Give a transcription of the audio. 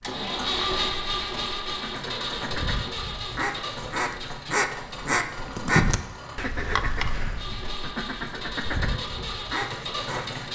(no speech)